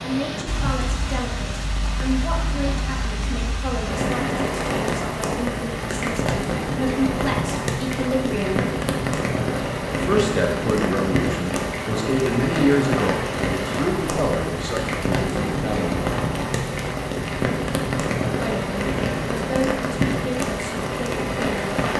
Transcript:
Nature cards delicate, and what great efforts may follow the structural experience of an infinite system, more complex equilibrium. The first step toward the revolution was taken many years ago, through the color of such a beautiful element.